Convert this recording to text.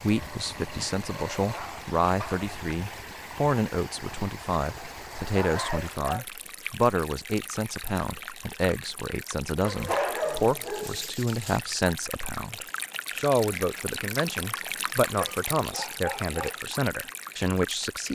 Wheat was 50 cents a bushel, rye 33, corn and oats were 25, potatoes 25, butter was 8 cents a pound, and eggs were 8 cents a dozen. Pork was 2.5 cents a pound. Shaw would vote for the convention, but not for Thomas, their candidate for senator, which succeeded.